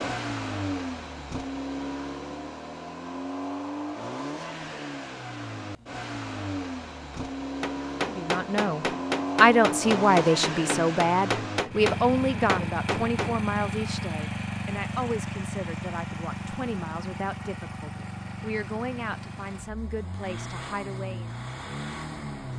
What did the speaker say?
No, I don't see why they should be so bad. We have only gone about 24 miles each day, and I always considered that I could walk 20 miles without difficulty. We are going out to find some good place to hide away in.